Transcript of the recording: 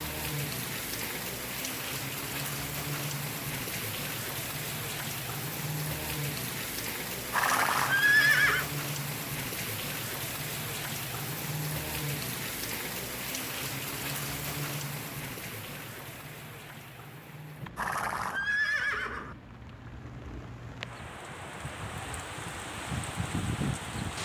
(no speech)